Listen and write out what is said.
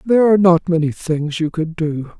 There are not many things you could do.